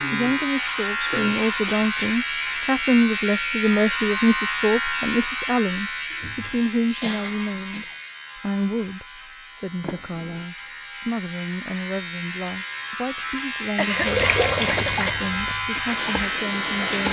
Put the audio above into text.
Young Miss Thorpe's being also dancing, Catherine was left to the mercy of Mrs. Thorpe and Mrs. Allen, between whom she now remained. "I would," said Mr. Carlyle, smothering an irreverent laugh. White beads round the head, whispered Catherine, who had friends in the